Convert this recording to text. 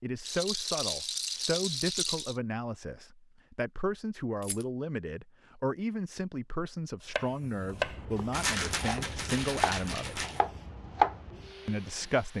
It is so subtle, so difficult of analysis, that persons who are a little limited, or even simply persons of strong nerves, will not understand a single atom of it. In a disgusting